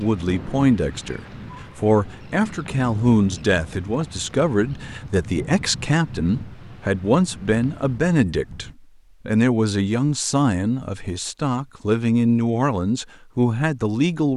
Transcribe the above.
Woodley Poindexter. For after Calhoun's death, it was discovered that the ex-captain had once been a Benedict, and there was a young scion of his stock living in New Orleans who had the legal